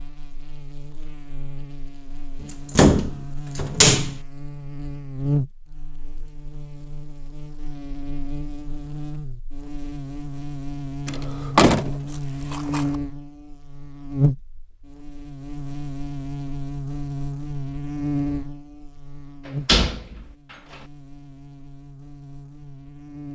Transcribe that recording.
(no speech)